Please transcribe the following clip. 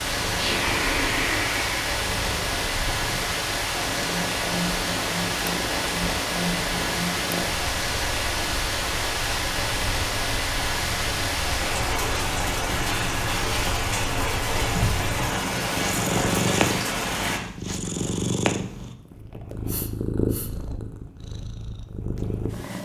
(no speech)